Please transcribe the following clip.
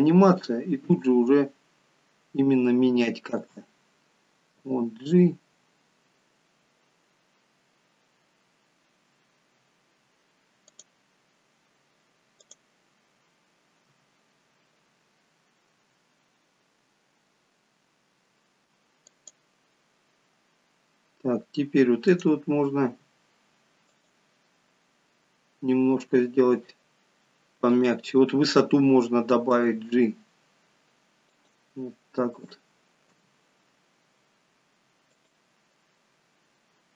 анимация и тут же уже именно менять как-то. Вот G. Так, теперь вот это вот можно немножко сделать помягче. Вот высоту можно добавить G. Вот так вот.